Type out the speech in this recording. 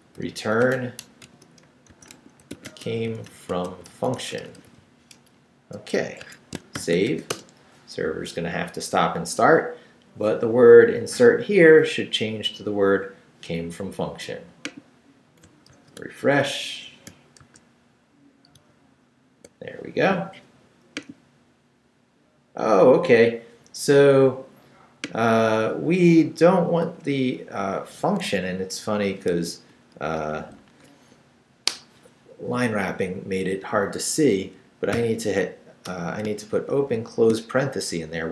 return came from function. Okay, save. Server's going to have to stop and start, but the word insert here should change to the word came from function. Refresh. There we go. Oh, okay. So we don't want the function, and it's funny because line wrapping made it hard to see, but I need to hit I need to put open close parenthesis in there.